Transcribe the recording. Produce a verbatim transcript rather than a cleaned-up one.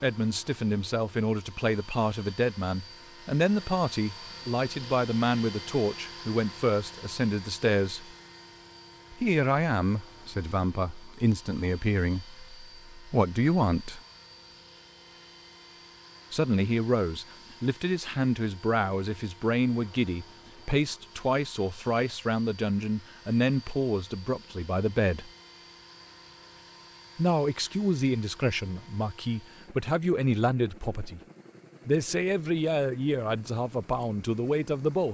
Edmund stiffened himself in order to play the part of a dead man, and then the party, lighted by the man with the torch, who went first, ascended the stairs. "Here I am," said Vampa, instantly appearing. "What do you want?" Suddenly he arose, lifted his hand to his brow as if his brain were giddy, paced twice or thrice round the dungeon, and then paused abruptly by the bed. "Now excuse the indiscretion, Marquis, but have you any landed property? They say every year adds half a pound to the weight of the boat."